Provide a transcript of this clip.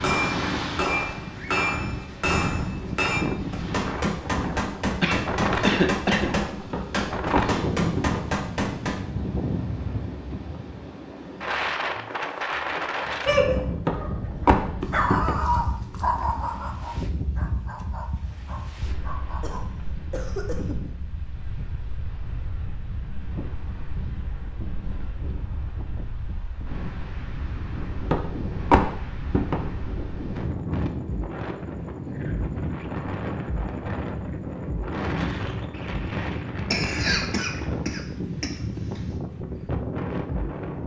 (no speech)